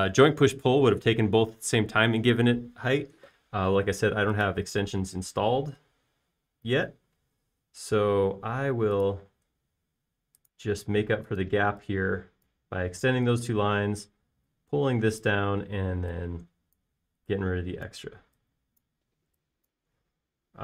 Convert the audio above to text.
Joint push-pull would have taken both at the same time and given it height. Like I said, I don't have extensions installed yet, so I will just make up for the gap here by extending those two lines, pulling this down, and then getting rid of the extra.